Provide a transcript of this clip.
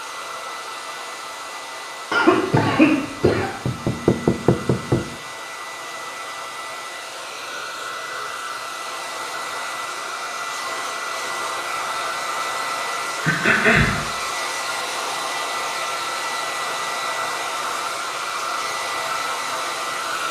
(no speech)